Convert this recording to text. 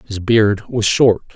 His beard was short,